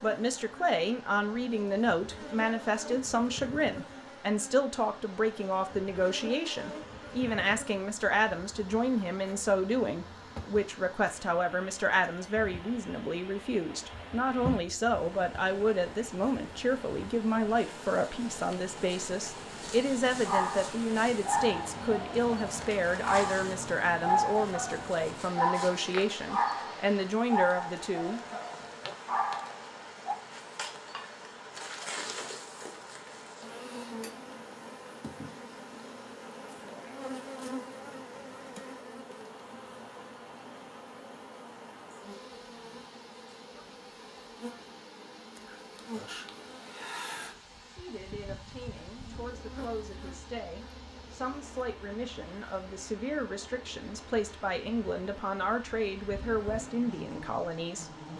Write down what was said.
But Mr. Clay, on reading the note, manifested some chagrin, and still talked of breaking off the negotiation, even asking Mr. Adams to join him in so doing, which request, however, Mr. Adams very reasonably refused. Not only so, but I would at this moment cheerfully give my life for a peace on this basis. It is evident that the United States could ill have spared either Mr. Adams or Mr. Clay from the negotiation, and the joinder of the two in obtaining, towards the close of his stay, some slight remission of the severe restrictions placed by England upon our trade with her West Indian colonies.